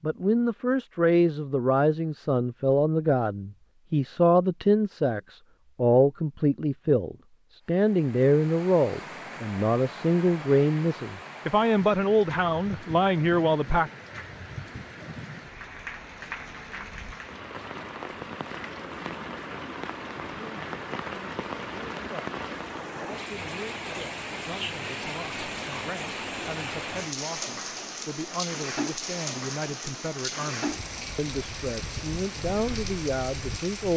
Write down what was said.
But when the first rays of the rising sun fell on the garden, he saw the tin sacks all completely filled, standing there in a row, and not a single grain missing. If I am but an old hound, lying here while the pack... having such heavy losses, would be unable to withstand the United Confederate Army. In distress, he went down to the yard to think over